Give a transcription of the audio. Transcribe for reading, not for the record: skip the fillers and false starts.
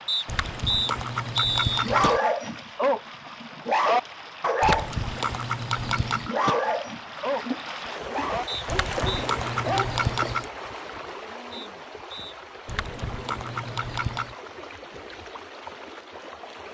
Oh.